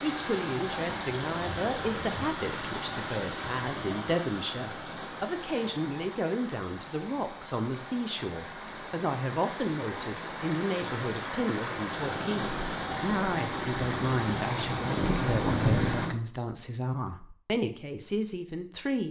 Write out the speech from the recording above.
Equally interesting, however, is the habit which the bird has in Devonshire of occasionally going down to the rocks on the seashore, as I have often noticed in the neighbourhood of Teignmouth and Torquay. I hope you don't mind, I should like to hear what those circumstances are. In many cases even 3